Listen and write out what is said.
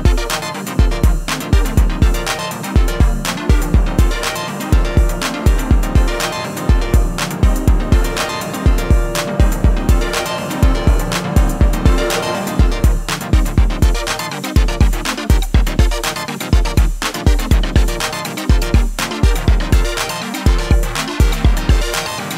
(no speech)